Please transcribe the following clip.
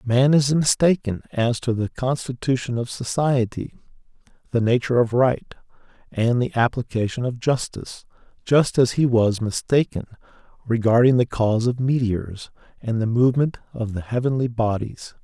Man is mistaken as to the constitution of society, the nature of right, and the application of justice, just as he was mistaken regarding the cause of meteors and the movement of the heavenly bodies.